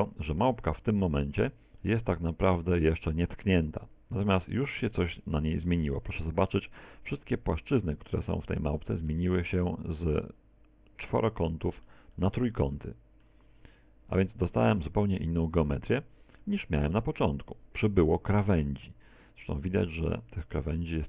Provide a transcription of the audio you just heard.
że małpka w tym momencie jest tak naprawdę jeszcze nietknięta. Natomiast już się coś na niej zmieniło. Proszę zobaczyć, wszystkie płaszczyzny, które są w tej małpce, zmieniły się z czworokątów na trójkąty. A więc dostałem zupełnie inną geometrię niż miałem na początku. Przybyło krawędzi. Zresztą widać, że tych krawędzi jest